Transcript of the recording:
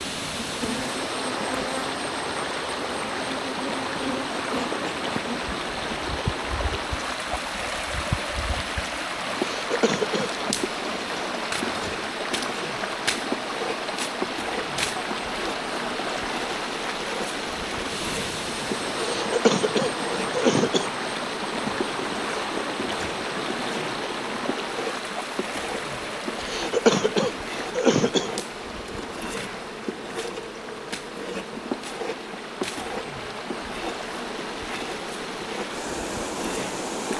(no speech)